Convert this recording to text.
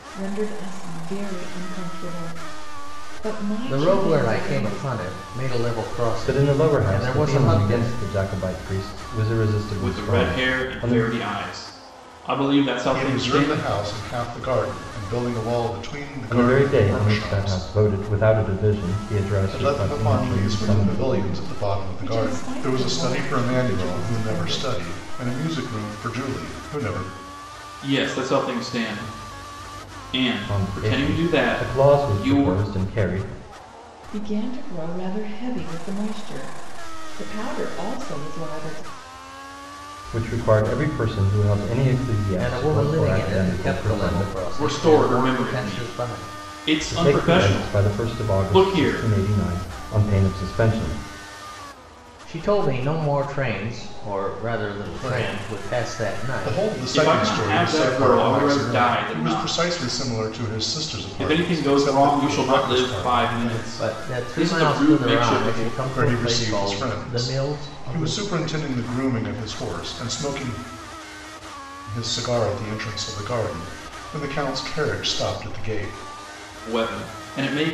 rendered us very uncomfortable. But the road where I came upon it made a level crossing. But in the lower house, there was a hut against the Jacobite priest was irresistible. With the red hair and fiery eyes. I believe that's how things stand. He observed the house and capped the garden, and building a wall between the garden and the very day on which that house voted without a division, he addressed it. Let the Papuans were in the pavilions at the bottom of the garden. There was a study for Emmanuel, who never studied, and a music room for Julie, who never. Yes, that's how things stand. And, pretending to do that, a clause was proposed and carried. Began to grow rather heavy with the moisture. The powder also was rather... which required every person who held any ecclesiastical or academical profession restored or remembered it. It's unprofessional. By the 1st of August, 1689, on pain of suspension. She told me no more trains, or rather little trams, would pass that night. The whole of the second story was set apart by Max. It was precisely similar to his sister's apartment. If anything goes wrong, you shall not live 5 minutes. But that 3 miles further on, if you come to a place called the Mills. He was superintending the grooming of his horse and smoking his cigar at the entrance of the garden when the Count's carriage stopped at the gate. Weapon, and it may